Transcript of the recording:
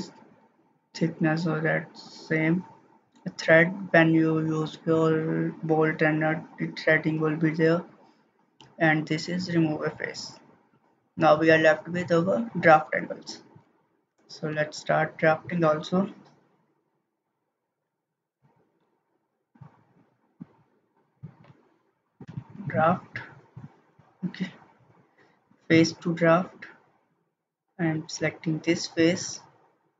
thickness or that same thread. When you use your bolt and nut, the threading will be there, and this is remove a face. Now we are left with our draft angles. So let's start drafting also. Draft, okay, face to draft. I am selecting this face